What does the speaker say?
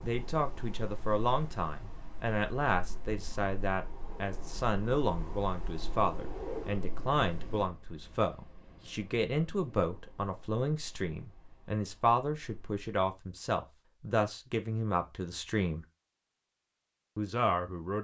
They talked to each other for a long time, and at last they decided that, as the son no longer belonged to his father, and declined to belong to his foe, he should get into a boat on a flowing stream, and his father should push it off himself, thus giving him up to the stream.